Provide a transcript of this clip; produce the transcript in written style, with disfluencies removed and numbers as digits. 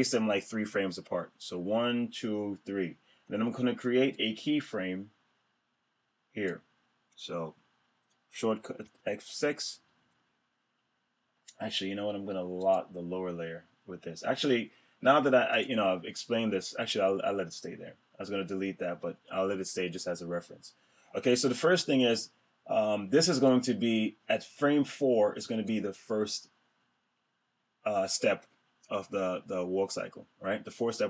place them like 3 frames apart. So 1, 2, 3. Then I'm going to create a keyframe here. So shortcut F6. Actually, you know what? I'm going to lock the lower layer with this. Actually, now that I've explained this, actually I'll let it stay there. I was going to delete that, but I'll let it stay just as a reference. Okay, so the first thing is this is going to be at frame 4 is going to be the first step of the walk cycle, right? The 4-step